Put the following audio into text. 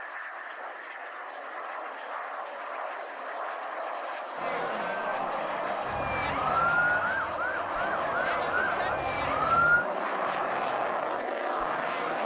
(no speech)